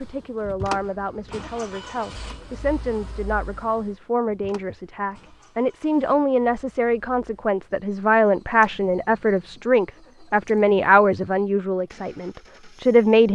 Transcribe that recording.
particular alarm about Mr. Tulliver's health. The symptoms did not recall his former dangerous attack, and it seemed only a necessary consequence that his violent passion and effort of strength, after many hours of unusual excitement, should have made